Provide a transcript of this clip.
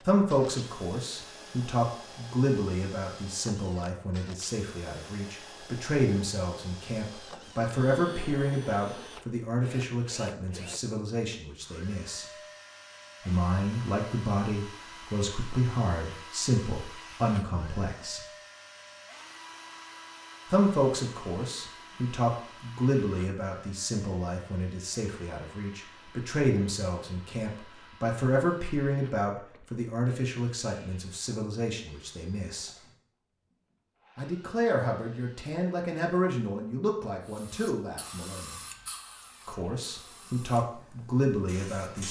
Some folks, of course, who talk glibly about the simple life when it is safely out of reach, betray themselves in camp by forever peering about for the artificial excitements of civilization which they miss. The mind, like the body, grows quickly hard, simple, uncomplex. Some folks, of course, who talk glibly about the simple life when it is safely out of reach, betray themselves in camp by forever peering about for the artificial excitements of civilization which they miss. I declare, Hubbard, you're tanned like an aboriginal, and you look like one too, laughed Maloney. Of course, who talk glibly about the